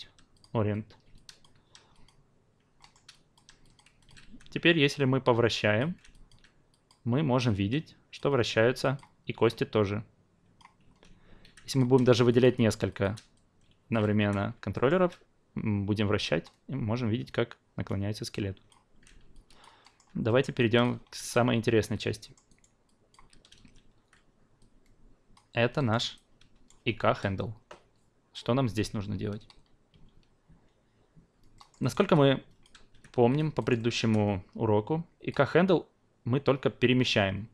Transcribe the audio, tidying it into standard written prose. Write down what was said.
Orient. Теперь, если мы повращаем, мы можем видеть, что вращаются и кости тоже. Если мы будем даже выделять несколько одновременно контроллеров, будем вращать, и можем видеть, как наклоняется скелет. Давайте перейдем к самой интересной части. Это наш IK-handle. Что нам здесь нужно делать? Насколько мы помним по предыдущему уроку, IK-handle мы только перемещаем